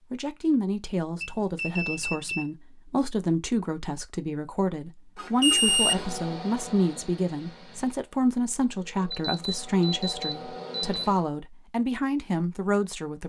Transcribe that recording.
rejecting many tales told of the Headless Horseman, most of them too grotesque to be recorded. One truthful episode must needs be given, since it forms an essential chapter of this strange history. Had followed, and behind him the roadster with the